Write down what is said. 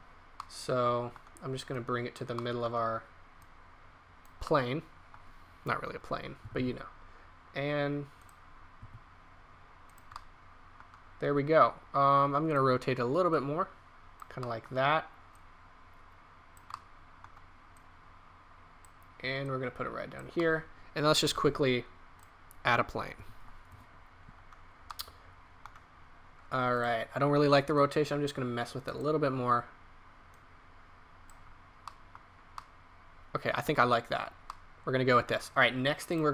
So I'm just going to bring it to the middle of our plane. Not really a plane, but you know. And there we go. I'm going to rotate a little bit more, kind of like that. And we're going to put it right down here. And let's just quickly add a plane. All right, I don't really like the rotation. I'm just going to mess with it a little bit more. Okay, I think I like that. We're going to go with this. All right, next thing we're